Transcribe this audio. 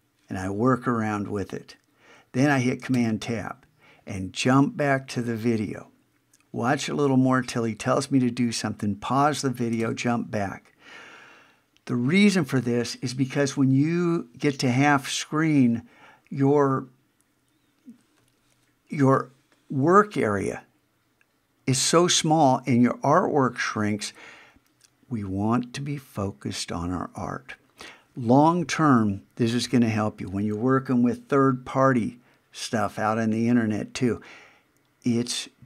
and I work around with it. Then I hit Command Tab and jump back to the video. Watch a little more till he tells me to do something. Pause the video, jump back. The reason for this is because when you get to half screen, your work area is so small and your artwork shrinks. We want to be focused on our art. Long term, this is going to help you when you're working with third-party stuff out on the internet too. It's